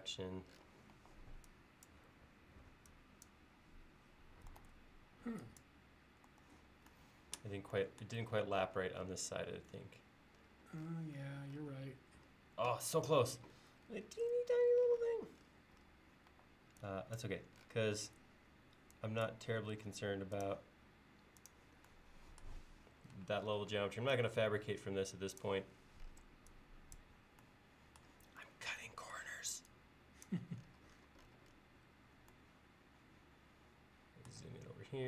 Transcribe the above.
action. It didn't quite lap right on this side, I think. Yeah, you're right. Oh, so close. A teeny tiny little thing. That's okay, because I'm not terribly concerned about that level of geometry. I'm not going to fabricate from this at this point. I'm cutting corners. Zoom in over here.